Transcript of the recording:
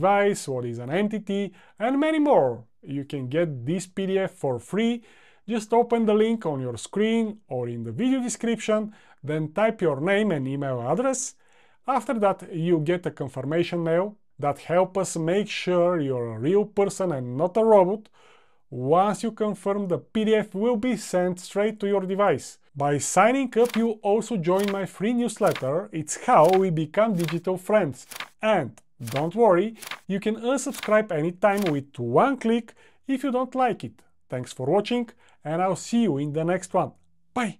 device, what is an entity, and many more. You can get this PDF for free. Just open the link on your screen or in the video description, then type your name and email address. After that, you get a confirmation mail that helps us make sure you're a real person and not a robot. Once you confirm, the PDF will be sent straight to your device. By signing up, you also join my free newsletter. It's how we become digital friends. And don't worry, you can unsubscribe anytime with one click if you don't like it. Thanks for watching, and I'll see you in the next one. Bye!